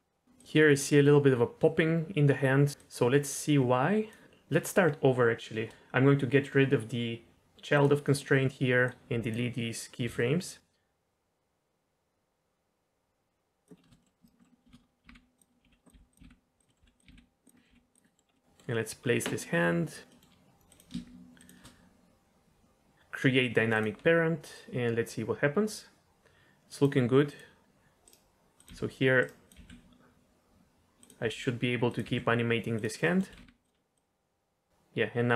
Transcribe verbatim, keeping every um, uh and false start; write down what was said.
Here I see a little bit of a popping in the hand, so let's see why. Let's start over actually. I'm going to get rid of the child of constraint here and delete these keyframes. And let's place this hand, create dynamic parent, and let's see what happens. It's looking good. So here I should be able to keep animating this hand. Yeah, and now